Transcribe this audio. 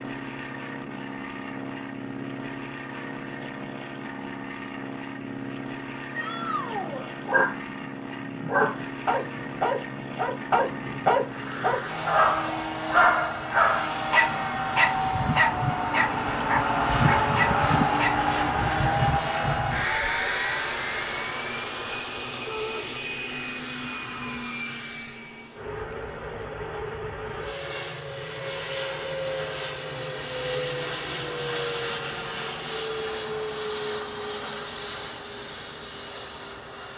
(no speech)